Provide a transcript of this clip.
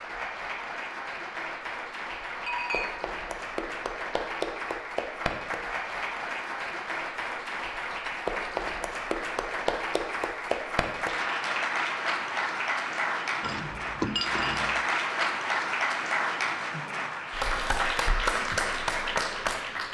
(no speech)